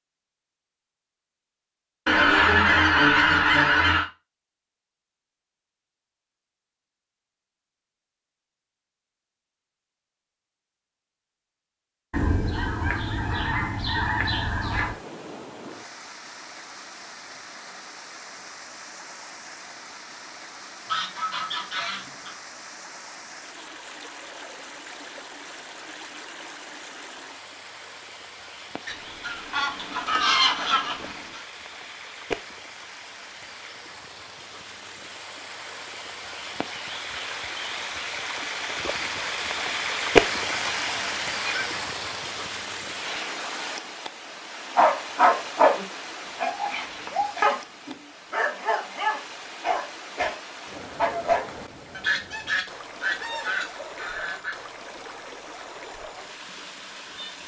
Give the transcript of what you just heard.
(no speech)